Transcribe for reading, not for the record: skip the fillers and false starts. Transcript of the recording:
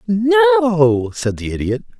No, said the idiot.